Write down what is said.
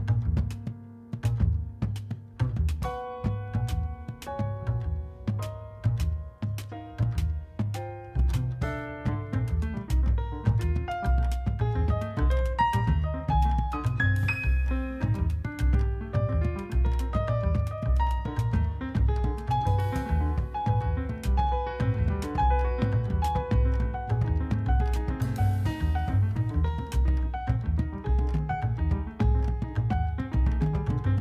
(no speech)